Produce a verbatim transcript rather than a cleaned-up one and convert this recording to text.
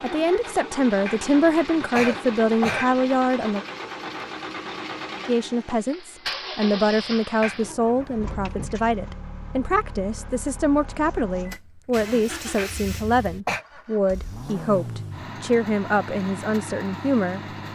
At the end of September, the timber had been carted for building the cattle yard on the creation of peasants, and the butter from the cows was sold and the profits divided. In practice, the system worked capitally, or at least so it seemed to Levin. Would, he hoped, cheer him up in his uncertain humor,